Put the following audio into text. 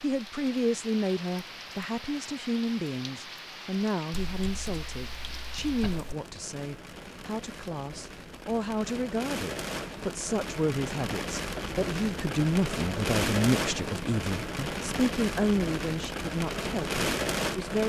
He had previously made her the happiest of human beings, and now he had insulted. She knew not what to say, how to class, or how to regard it. But such were his habits, that he could do nothing without a mixture of evil. Speaking only when she could not help it was very